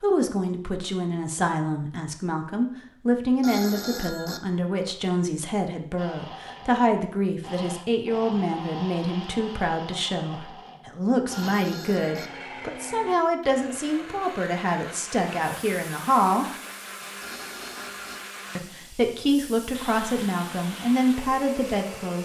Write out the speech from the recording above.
Who is going to put you in an asylum? Asked Malcolm, lifting an end of the pillow under which Jonesy's head had burrowed, to hide the grief that his 8-year-old manhood made him too proud to show. It looks mighty good, but somehow it doesn't seem proper to have it stuck out here in the hall. That Keith looked across at Malcolm and then patted the bedclothes